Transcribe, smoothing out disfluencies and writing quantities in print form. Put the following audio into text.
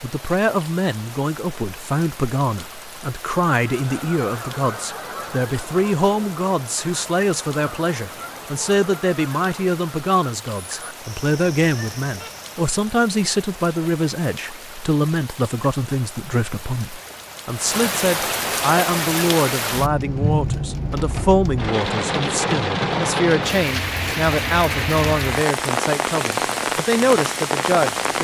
But the prayer of men going upward found Pegana, and cried in the ear of the gods, There be 3 home gods who slay us for their pleasure, and say that they be mightier than Pegana's gods, and play their game with men. Or sometimes he sitteth by the river's edge, to lament the forgotten things that drift upon it. And Slid said, I am the lord of gliding waters, and of foaming waters, and still. The atmosphere had changed, now that Alf was no longer there to incite trouble. But they noticed that the judge